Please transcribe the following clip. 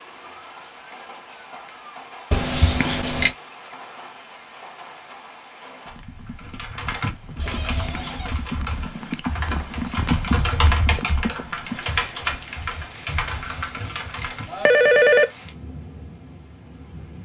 (no speech)